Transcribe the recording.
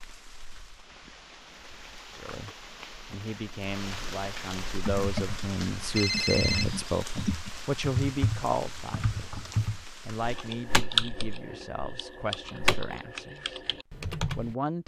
Really. And he became like unto those of whom Soothsayer had spoken. What shall he be called, thought he? And like me did ye give yourselves questions for answers. When one